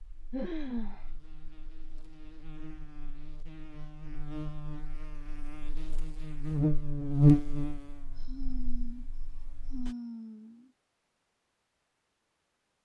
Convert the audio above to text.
(no speech)